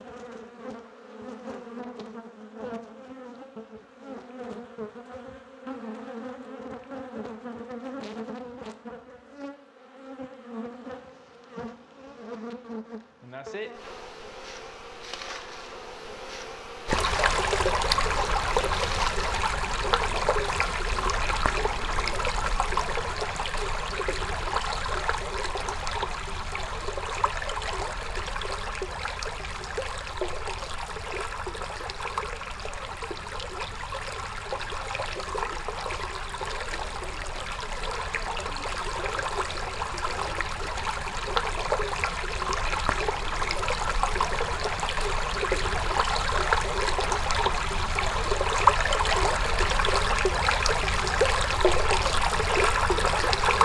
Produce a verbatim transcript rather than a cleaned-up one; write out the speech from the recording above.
Merci.